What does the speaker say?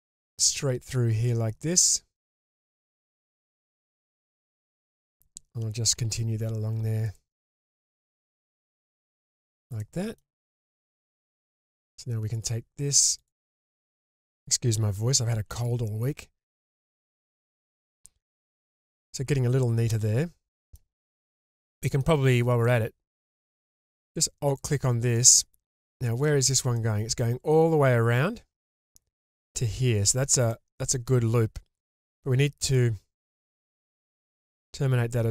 straight through here like this. And I'll just continue that along there like that. So now we can take this, excuse my voice, I've had a cold all week. So getting a little neater there. We can probably, while we're at it, just alt click on this. Now where is this one going? It's going all the way around to here. So that's a good loop. But we need to terminate that